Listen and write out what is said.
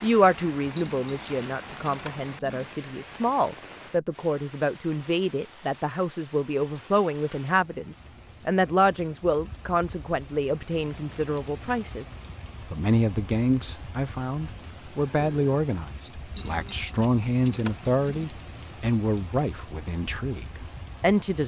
You are too reasonable, monsieur, not to comprehend that our city is small, that the court is about to invade it, that the houses will be overflowing with inhabitants, and that lodgings will, consequently, obtain considerable prices. But many of the gangs, I found, were badly organized, lacked strong hands in authority, and were rife with intrigue. And to